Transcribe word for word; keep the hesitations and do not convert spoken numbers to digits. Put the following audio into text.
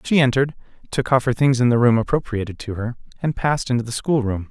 She entered, took off her things in the room appropriated to her, and passed into the schoolroom.